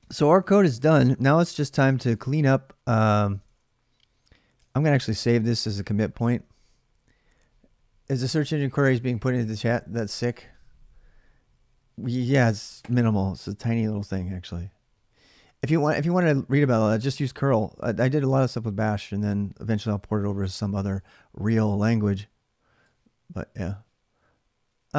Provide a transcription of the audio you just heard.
So our code is done. Now it's just time to clean up. I'm going to actually save this as a commit point. As the search engine query is being put into the chat, that's sick. Yeah, it's minimal. It's a tiny little thing, actually. If you want to read about that, just use curl. I did a lot of stuff with Bash, and then eventually I'll port it over to some other real language. But yeah.